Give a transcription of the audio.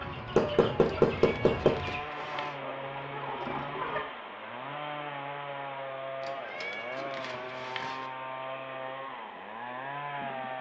(no speech)